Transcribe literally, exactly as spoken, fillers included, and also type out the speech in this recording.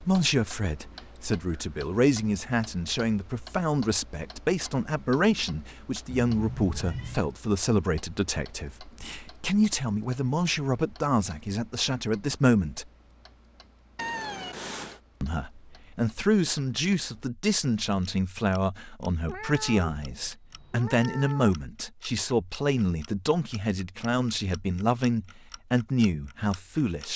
"Monsieur Fred," said Rouletabille, raising his hat and showing the profound respect, based on admiration, which the young reporter felt for the celebrated detective, "can you tell me whether Monsieur Robert Darzac is at the chateau at this moment?" And threw some juice of the disenchanting flower on her pretty eyes. And then in a moment she saw plainly the donkey-headed clown she had been loving, and knew how foolish